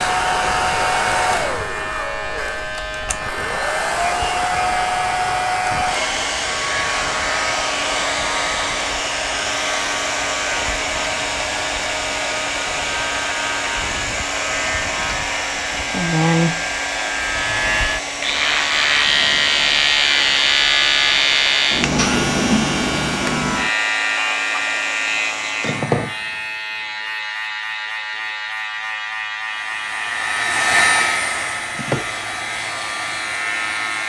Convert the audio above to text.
And then